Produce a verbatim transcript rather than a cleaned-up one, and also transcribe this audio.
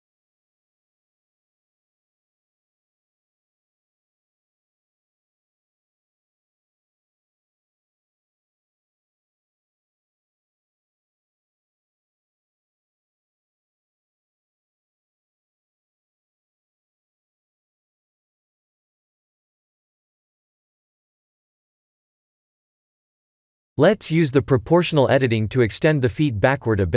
Let's use the proportional editing to extend the feet backward a bit.